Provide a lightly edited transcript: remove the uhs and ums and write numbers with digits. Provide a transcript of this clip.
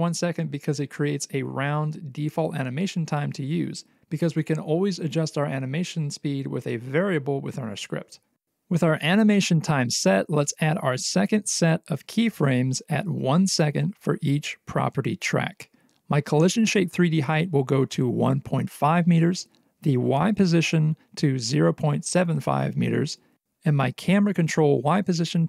1 second because it creates a round default animation time to use, because we can always adjust our animation speed with a variable within our script. With our animation time set, let's add our second set of keyframes at 1 second for each property track. My collision shape 3D height will go to 1.5 meters, the Y position to 0.75 meters, and my camera control Y position